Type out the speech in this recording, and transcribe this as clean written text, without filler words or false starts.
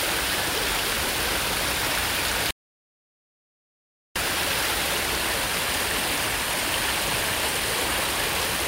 (no speech)